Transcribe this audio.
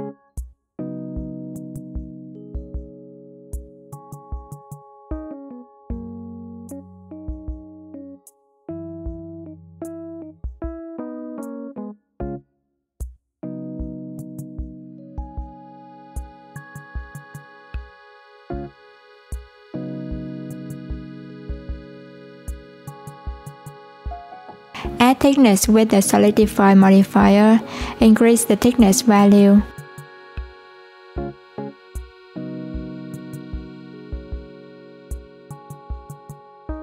Add thickness with the Solidify modifier. Increase the thickness value.